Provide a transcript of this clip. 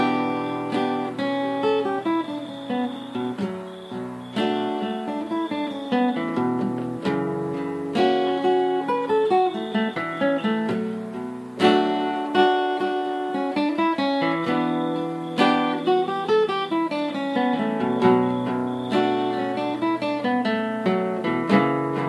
(no speech)